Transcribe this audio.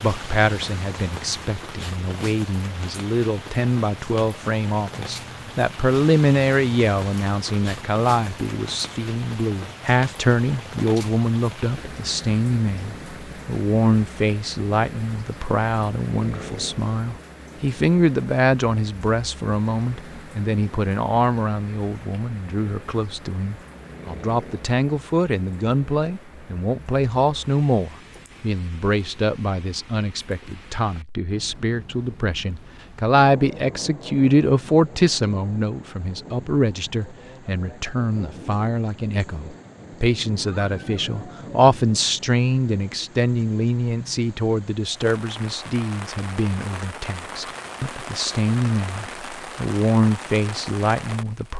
Buck Patterson had been expecting and awaiting his little 10-by-12 frame office. That preliminary yell announcing that Calliope was feeling blue. Half turning, the old woman looked up at the Stanley man, her worn face lightened with a proud and wonderful smile. He fingered the badge on his breast for a moment, and then he put an arm around the old woman and drew her close to him. "I'll drop the tanglefoot and the gunplay and won't play hoss no more." Feeling braced up by this unexpected tonic to his spiritual depression, Calliope executed a fortissimo note from his upper register and returned the fire like an echo. The patience of that official, often strained in extending leniency toward the disturber's misdeeds, had been overtaxed. But the Stanley man, a worn face lightened with a